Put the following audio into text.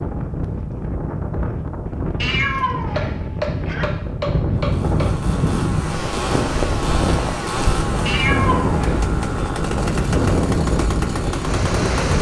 (no speech)